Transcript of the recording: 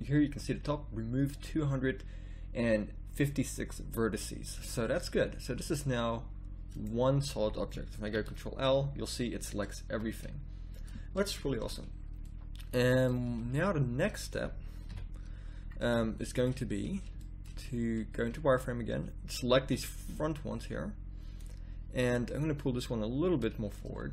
here you can see the top removed 256 vertices. So that's good. So this is now one solid object. If I go Control L, you'll see it selects everything. That's really awesome. And now the next step is going to be to go into wireframe again, select these front ones here, and I'm going to pull this one a little bit more forward.